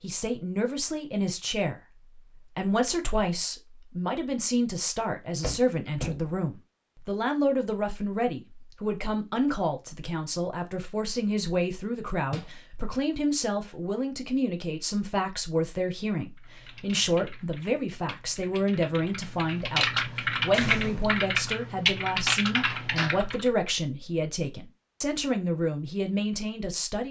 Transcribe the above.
He sate nervously in his chair, and once or twice might have been seen to start as a servant entered the room. The landlord of the Rough and Ready, who had come uncalled to the council after forcing his way through the crowd, proclaimed himself willing to communicate some facts worth their hearing; in short, the very facts they were endeavouring to find out: when Henry Poindexter had been last seen, and what the direction he had taken. Since entering the room he had maintained a studied